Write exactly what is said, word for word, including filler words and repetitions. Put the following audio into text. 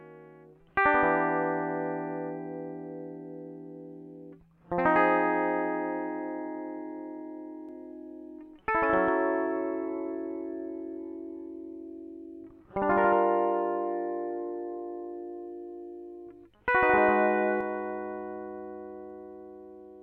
(no speech)